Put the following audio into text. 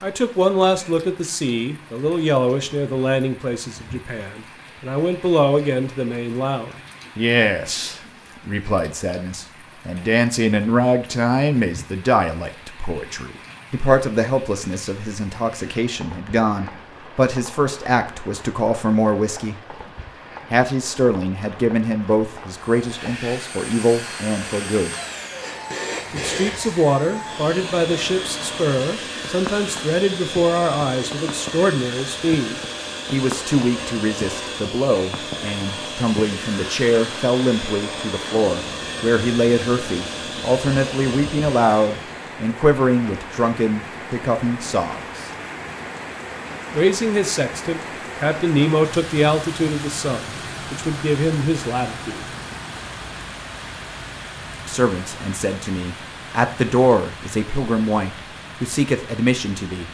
I took one last look at the sea, a little yellowish near the landing places of Japan, and I went below again to the main lounge. Yes, replied Sadness, and dancing in ragtime is the dialect to poetry. The part of the helplessness of his intoxication had gone, but his first act was to call for more whiskey. Hattie Sterling had given him both his greatest impulse for evil and for good. The streaks of water, parted by the ship's spur, sometimes threaded before our eyes with extraordinary speed. He was too weak to resist the blow, and, tumbling from the chair, fell limply to the floor, where he lay at her feet, alternately weeping aloud and quivering with drunken, hiccoughing sobs. Raising his sextant, Captain Nemo took the altitude of the sun, which would give him his latitude. Servant, and said to me, At the door is a pilgrim wight, who seeketh admission to thee.